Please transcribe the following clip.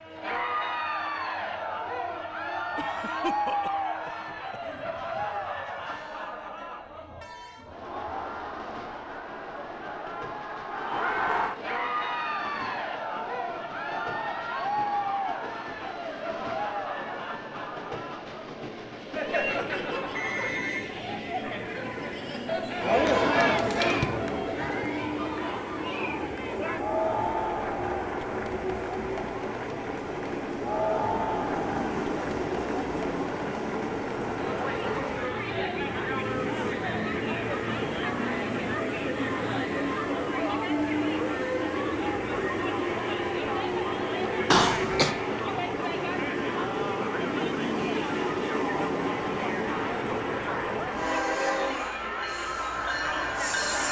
(no speech)